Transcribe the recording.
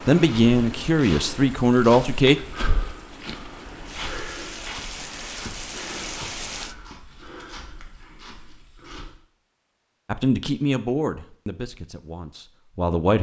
Then began a curious three-cornered altercation. Captain, to keep me aboard the biscuits at once, while the White